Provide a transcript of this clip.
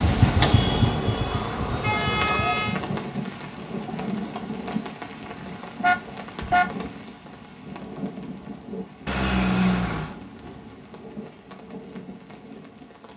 (no speech)